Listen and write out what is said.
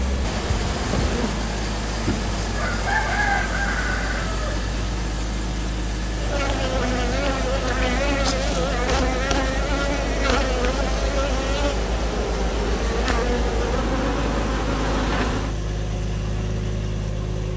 (no speech)